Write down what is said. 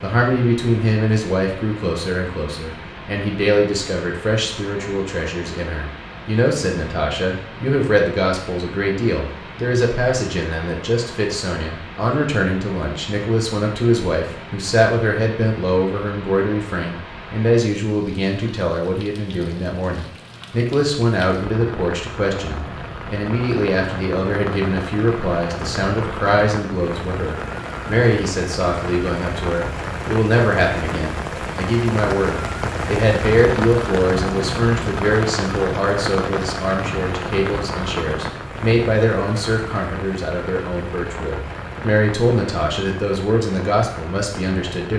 The harmony between him and his wife grew closer and closer, and he daily discovered fresh spiritual treasures in her. "You know," said Natasha, "you have read the Gospels a great deal. There is a passage in them that just fits Sonia." On returning to lunch, Nicholas went up to his wife, who sat with her head bent low over her embroidery frame, and as usual began to tell her what he had been doing that morning. Nicholas went out into the porch to question him, and immediately after the elder had given a few replies, the sound of cries and blows were heard. "Mary," he said softly, going up to her, "it will never happen again. I give you my word." It had bare deal floors and was furnished with very simple, hard sofas, armchairs, tables, and chairs, made by their own serf carpenters out of their own birch wood. Mary told Natasha that those words in the Gospel must be understood differently.